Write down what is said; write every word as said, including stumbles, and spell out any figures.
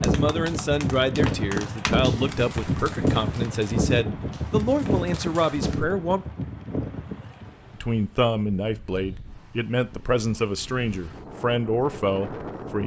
As mother and son dried their tears, the child looked up with perfect confidence as he said, "The Lord will answer Robbie's prayer, won't—" Between thumb and knife blade, it meant the presence of a stranger, friend or foe, for he